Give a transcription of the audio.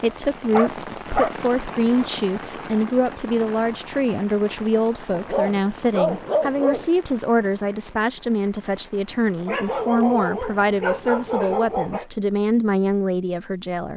It took root, put forth green shoots, and grew up to be the large tree under which we old folks are now sitting. Having received his orders, I dispatched a man to fetch the attorney, and 4 more, provided with serviceable weapons, to demand my young lady of her jailer.